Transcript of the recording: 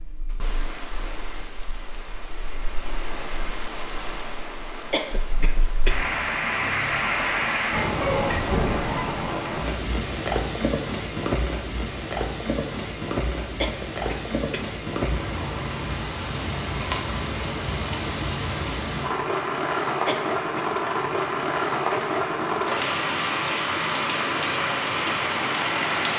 (no speech)